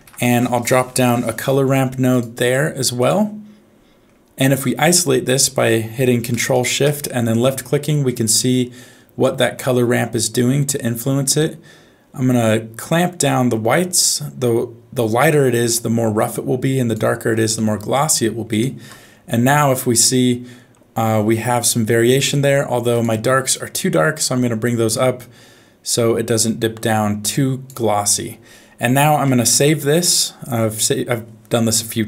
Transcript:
And I'll drop down a color ramp node there as well. And if we isolate this by hitting Control Shift and then left clicking, we can see what that color ramp is doing to influence it. I'm gonna clamp down the whites. The lighter it is, the more rough it will be, and the darker it is, the more glossy it will be. And now if we see we have some variation there, although my darks are too dark, so I'm gonna bring those up so it doesn't dip down too glossy. And now I'm gonna save this. I've done this a few